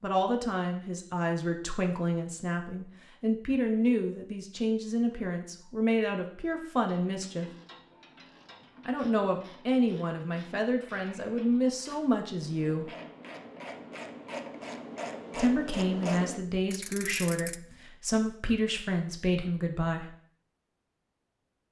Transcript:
But all the time, his eyes were twinkling and snapping, and Peter knew that these changes in appearance were made out of pure fun and mischief. I don't know of any one of my feathered friends I would miss so much as you. September came, and as the days grew shorter, some of Peter's friends bade him goodbye.